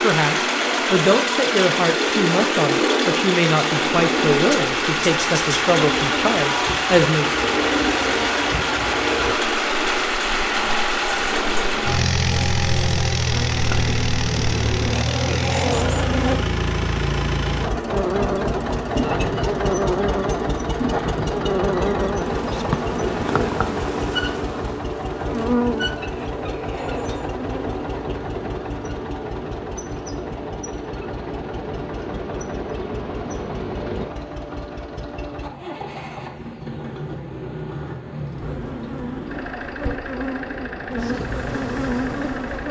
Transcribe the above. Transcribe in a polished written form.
Perhaps, but don't set your heart too much on it, or she may not be quite so willing to take such a troublesome charge as me.